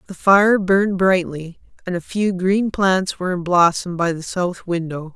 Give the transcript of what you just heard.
The fire burned brightly, and a few green plants were in blossom by the south window.